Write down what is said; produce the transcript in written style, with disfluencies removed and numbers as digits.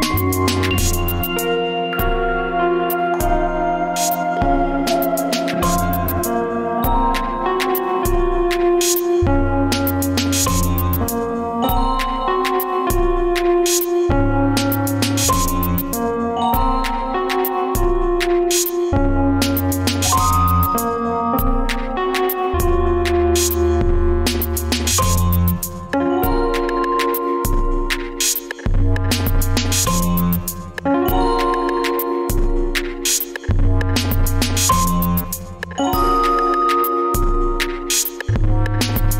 (no speech)